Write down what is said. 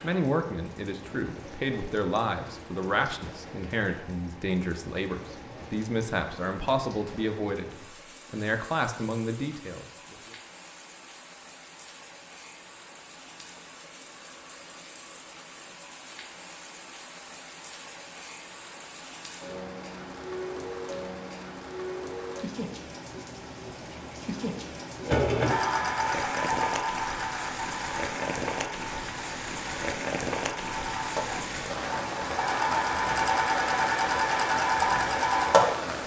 Many workmen, it is true, paid with their lives for the rashness inherent in these dangerous labors. These mishaps are impossible to be avoided, and they are classed among the details.